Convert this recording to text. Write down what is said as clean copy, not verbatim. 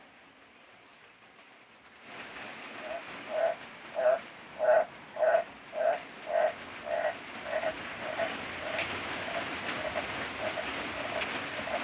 (no speech)